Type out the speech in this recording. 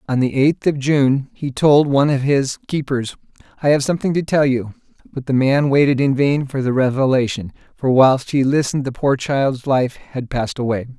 On the 8th of June, he told one of his keepers, "I have something to tell you." But the man waited in vain for the revelation, for whilst he listened, the poor child's life had passed away.